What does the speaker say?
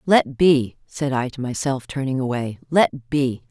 "Let be," said I to myself, turning away. "Let be.